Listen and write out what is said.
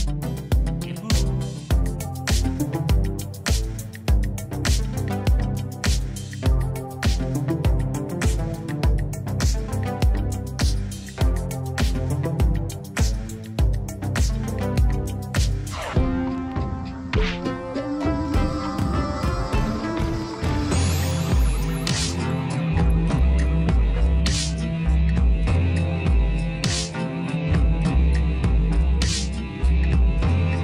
(no speech)